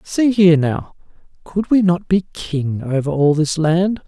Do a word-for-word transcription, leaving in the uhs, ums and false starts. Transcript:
See here now, could we not be king over all this land?